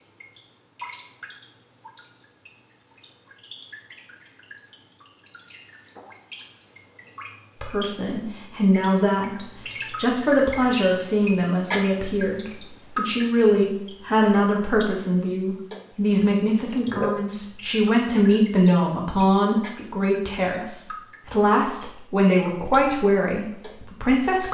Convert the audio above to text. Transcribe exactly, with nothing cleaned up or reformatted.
Person, and now that, just for the pleasure of seeing them as they appeared. But she really had another purpose in view. In these magnificent garments, she went to meet the gnome upon the great terrace. At last, when they were quite weary, the princess